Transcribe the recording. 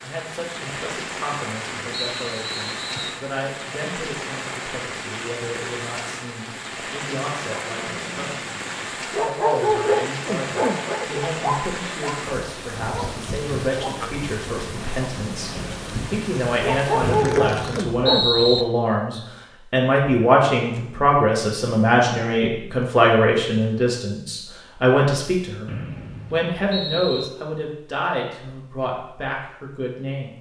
I had such implicit confidence in her declaration that I then put it into the pregnancy whether it would not seem in the onset like a destruction. He had often feared first, perhaps, to save a wretched creature for repentance, thinking that my aunt might have relapsed into one of her old alarms, and might be watching the progress of some imaginary conflagration in the distance. I went to speak to her, when, heaven knows, I would have died to have brought back her good name.